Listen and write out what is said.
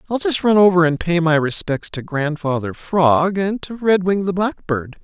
I'll just run over and pay my respects to Grandfather Frog and to Redwing the Blackbird.